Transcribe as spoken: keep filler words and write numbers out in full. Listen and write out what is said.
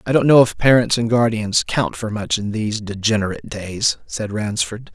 "I don't know if parents and guardians count for much in these degenerate days," said Ransford.